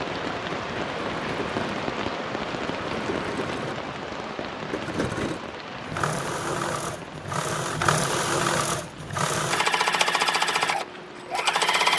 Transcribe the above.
(no speech)